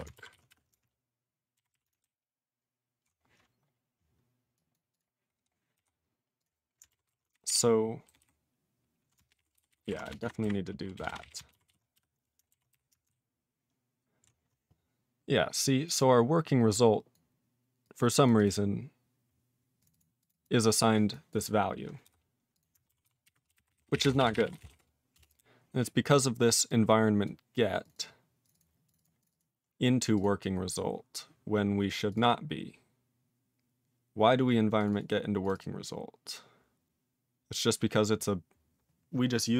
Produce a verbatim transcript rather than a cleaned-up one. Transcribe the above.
So, yeah, I definitely need to do that. Yeah, see, so our working result, for some reason, is assigned this value, which is not good. And it's because of this environment get into working result when we should not be. Why do we environment get into working result? It's just because it's a, we just use